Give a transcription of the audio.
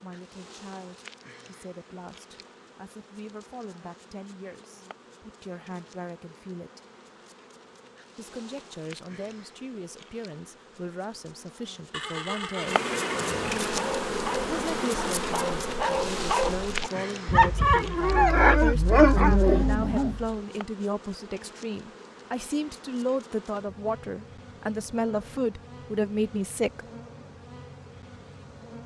"My little child," he said at last, as if we were fallen back 10 years, "put your hand where I can feel it." His conjectures on their mysterious appearance will rouse him sufficiently for one day. It was like listening to the slow, drawling words of the now had flown into the opposite extreme. I seemed to loathe the thought of water, and the smell of food would have made me sick.